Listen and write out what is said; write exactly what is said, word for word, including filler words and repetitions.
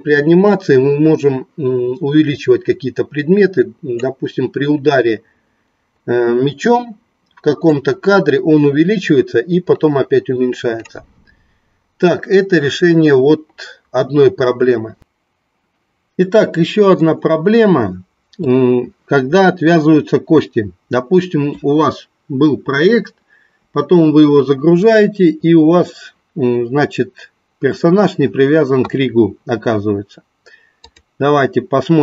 При анимации мы можем увеличивать какие-то предметы. Допустим, при ударе мечом в каком-то кадре он увеличивается и потом опять уменьшается. Так, это решение вот одной проблемы. Итак, еще одна проблема, когда отвязываются кости. Допустим, у вас был проект, потом вы его загружаете, и у вас, значит, персонаж не привязан к ригу, оказывается. Давайте посмотрим.